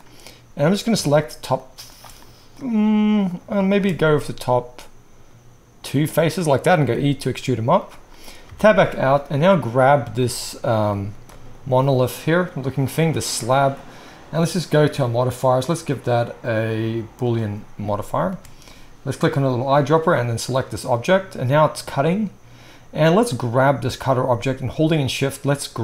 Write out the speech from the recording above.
And I'm just going to select top, maybe go with the top 2 faces like that and go E to extrude them up. Tab back out and now grab this monolith here looking thing, this slab, and let's just go to our modifiers. Let's give that a Boolean modifier. Let's click on a little eyedropper and then select this object, and now it's cutting. And let's grab this cutter object and holding in shift, let's